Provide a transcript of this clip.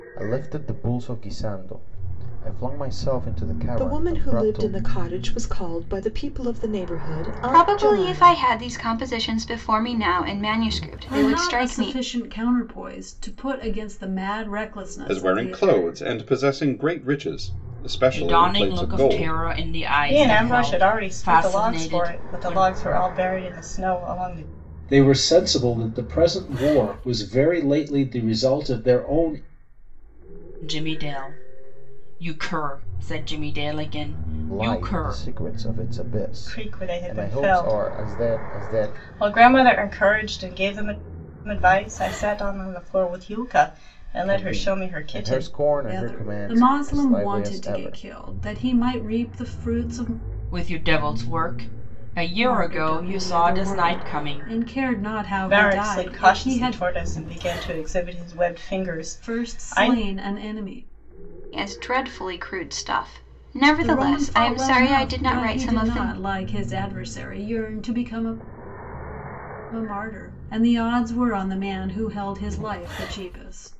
I lifted the bulls of Gisando. I flung myself into the cavern. The woman who lived in the cottage was called by the people of the neighborhood Probably if I had these compositions before me now in manuscript, they would strike me sufficient counterpoise to put against the mad recklessness as wearing clothes and possessing great riches, especially a dawning look of terror in the eyes. He and Ambush had already split the logs for it, but the logs were all buried in the snow along the... They were sensible that the present war was very lately the result of their own... Jimmy Dale. You cur, said Jimmy Dale again. You cur. The secrets of its abyss. Creek where they had been filled. Are as dead. While grandmother encouraged and gave them advice, I sat down on the floor with Yulka and let her show me her kitchen. Her scorn and her commands. The Moslem wanted to get killed, that he might reap the fruits of... With your devil's work. A year ago, you saw this night coming, and cared not how he died. Slid cautiously toward us and began to exhibit his webbed fingers. First slain an enemy. It's dreadfully crude stuff. Nevertheless, I am sorry I did not write some of them. He did not, like his adversary, yearn to become a martyr, and the odds were on the man who held his life the cheapest.